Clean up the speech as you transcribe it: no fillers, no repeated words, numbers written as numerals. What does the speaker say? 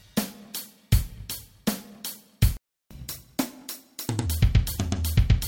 (no speech)